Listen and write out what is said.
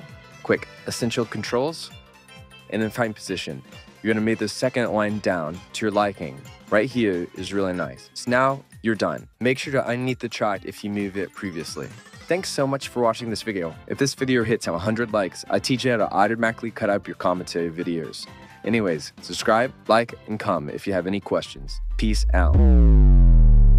Quick essential controls, and then find position. You're gonna make the second line down to your liking. Right here is really nice. So now you're done. Make sure to unmute the track if you moved it previously. Thanks so much for watching this video. If this video hits 100 likes, I teach you how to automatically cut up your commentary videos. Anyways, subscribe, like, and comment if you have any questions. Peace out.